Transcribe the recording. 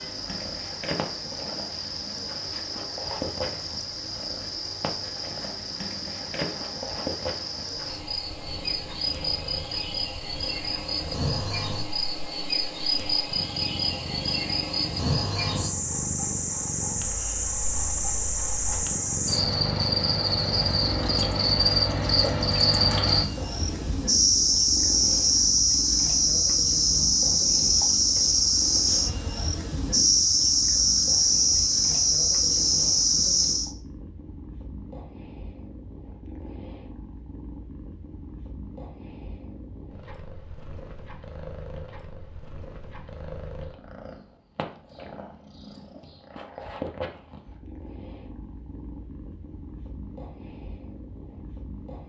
(no speech)